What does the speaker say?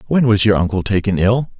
When was your uncle taken ill?